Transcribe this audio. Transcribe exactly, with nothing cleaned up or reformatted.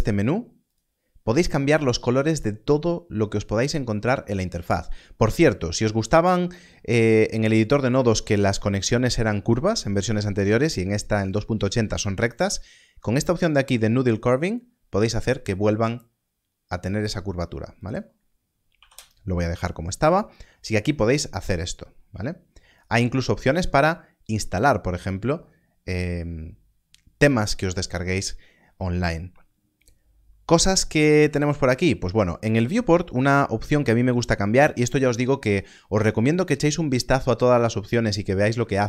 este menú podéis cambiar los colores de todo lo que os podáis encontrar en la interfaz. Por cierto, si os gustaban eh, en el editor de nodos que las conexiones eran curvas en versiones anteriores y en esta en dos punto ochenta son rectas, con esta opción de aquí de Noodle Curving podéis hacer que vuelvan a tener esa curvatura, ¿vale? Lo voy a dejar como estaba. Así que aquí podéis hacer esto, ¿vale? Hay incluso opciones para instalar, por ejemplo, eh, temas que os descarguéis online. Cosas que tenemos por aquí, pues bueno, en el viewport una opción que a mí me gusta cambiar, y esto ya os digo que os recomiendo que echéis un vistazo a todas las opciones y que veáis lo que hace